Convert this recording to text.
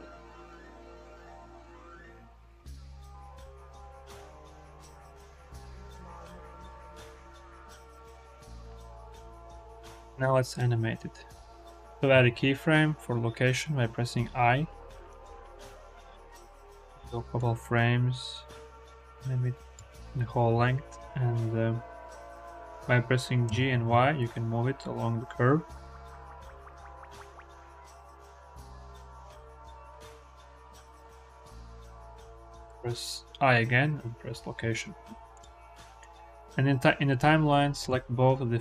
Now let's animate it. So add a keyframe for location by pressing I. Do a couple of frames, maybe the whole length, and by pressing G and Y you can move it along the curve. Press I again and press location. And in the timeline, select both of the